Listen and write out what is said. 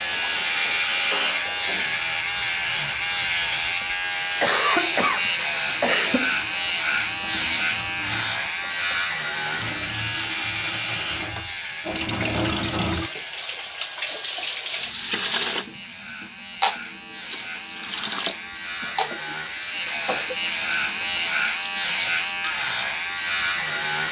(no speech)